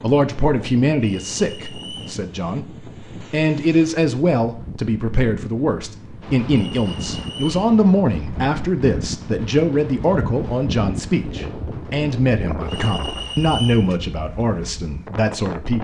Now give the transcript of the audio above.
"A large part of humanity is sick," said John, "and it is as well to be prepared for the worst in any illness." It was on the morning after this that Joe read the article on John's speech and met him by the common. Not know much about artists and that sort of people.